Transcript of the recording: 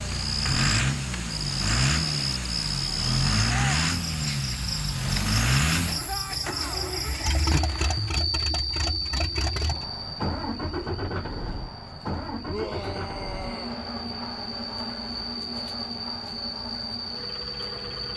(no speech)